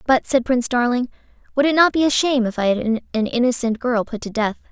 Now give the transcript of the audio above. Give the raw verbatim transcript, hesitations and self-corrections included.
"But," said Prince Darling, "would it not be a shame if I had an, an innocent girl put to death?"